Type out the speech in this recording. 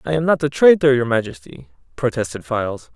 "I am not the traitor, Your Majesty," protested Files.